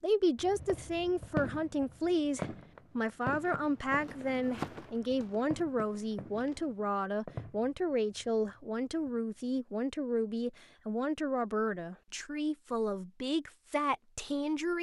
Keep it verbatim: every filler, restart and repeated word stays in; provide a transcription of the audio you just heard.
They'd be just the thing for hunting fleas. My father unpacked them and gave one to Rosie, one to Rhoda, one to Rachel, one to Ruthie, one to Ruby, and one to Roberta. Tree full of big, fat tangerines.